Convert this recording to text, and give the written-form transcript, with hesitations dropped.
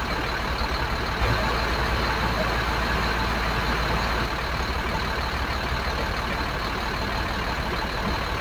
(no speech)